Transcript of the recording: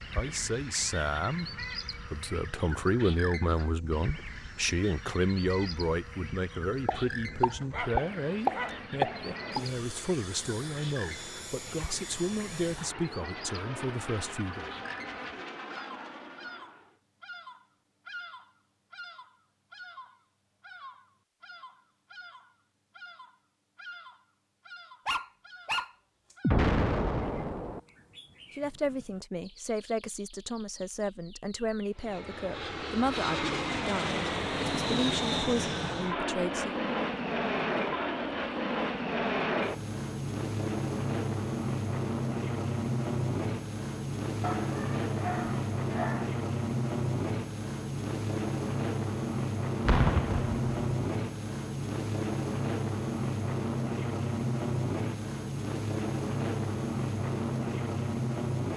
I say, Sam, observed Humphrey when the old man was gone, she and Crimyo Bright would make a very pretty pigeon pair, eh? Yeah, it's full of the story, I know, but gossips will not dare to speak of it to him for the first few days. She left everything to me, save legacies to Thomas, her servant, and to Emily Pale, the cook. The mother, I believe, died. It was believed she was poisoned and betrayed secret.